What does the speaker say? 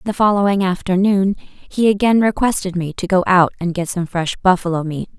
The following afternoon, he again requested me to go out and get some fresh buffalo meat.